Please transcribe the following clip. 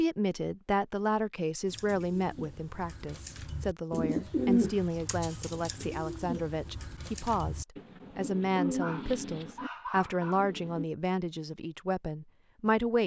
He admitted that the latter case is rarely met with in practice, said the lawyer, and stealing a glance at Alexei Alexandrovich, he paused, as a man selling pistols, after enlarging on the advantages of each weapon, might await